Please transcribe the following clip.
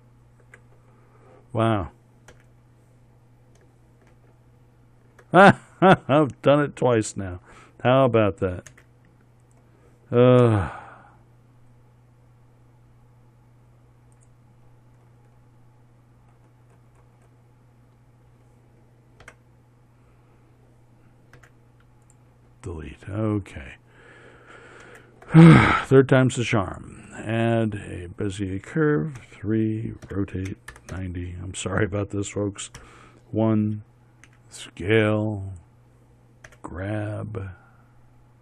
Wow. I've done it twice now. How about that? Delete. Okay. Third time's the charm. Add a Bezier curve. 3. Rotate 90. I'm sorry about this, folks. 1. Scale. Grab.